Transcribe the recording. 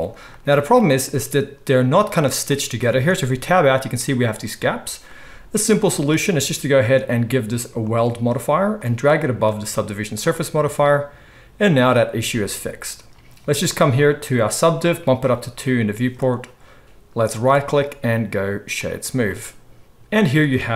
Now the problem is that they're not kind of stitched together here. So if we tab out, you can see we have these gaps. A simple solution is just to go ahead and give this a weld modifier and drag it above the subdivision surface modifier. And now that issue is fixed. Let's just come here to our subdiv, bump it up to 2 in the viewport. Let's right click and go shade smooth. And here you have